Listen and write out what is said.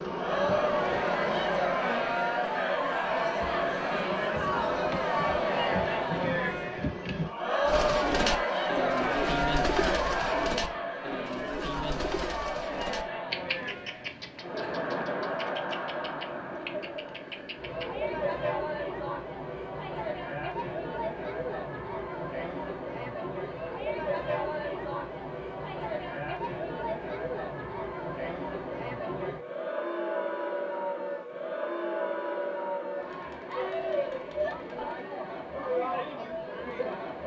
(no speech)